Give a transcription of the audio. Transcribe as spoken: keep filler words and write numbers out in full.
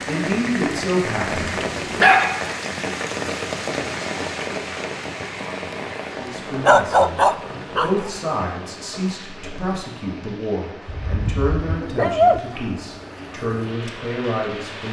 Indeed, it so happened. Both sides ceased to prosecute the war and turned their attention to peace, turning with clear eyes